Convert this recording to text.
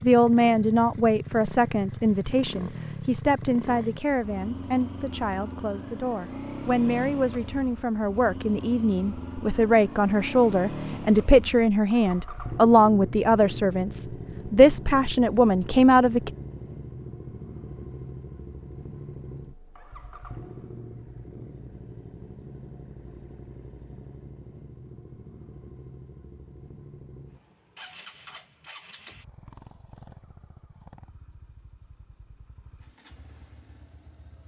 The old man did not wait for a second invitation. He stepped inside the caravan, and the child closed the door. When Mary was returning from her work in the evening, with a rake on her shoulder and a pitcher in her hand, along with the other servants, this passionate woman came out of the